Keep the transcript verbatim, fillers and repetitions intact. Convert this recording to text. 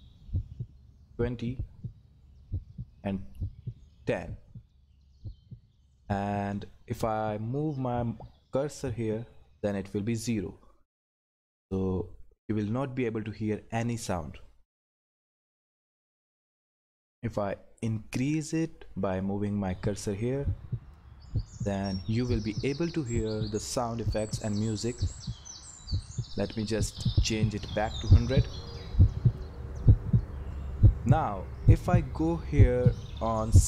twenty and ten. And if I move my cursor here, then it will be zero. So you will not be able to hear any sound. If I increase it by moving my cursor here, then you will be able to hear the sound effects and music. Let me just change it back to one hundred. Now if I go here on